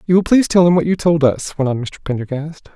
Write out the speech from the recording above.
You will please tell him what you told us, went on Mr. Pendergast.